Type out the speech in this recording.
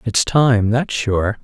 It's time, that's sure.